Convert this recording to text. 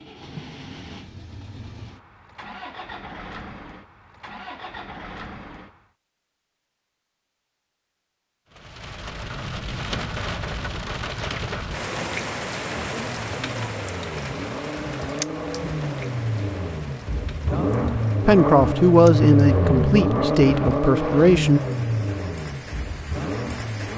Pencroft, who was in a complete state of perspiration,